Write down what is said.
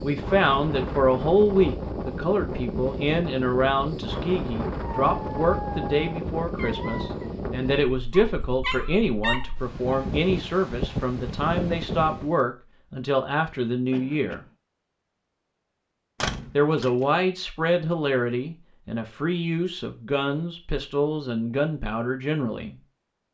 We found that for a whole week the colored people in and around Tuskegee dropped work the day before Christmas, and that it was difficult for anyone to perform any service from the time they stopped work until after the New Year. There was a widespread hilarity and a free use of guns, pistols, and gunpowder generally.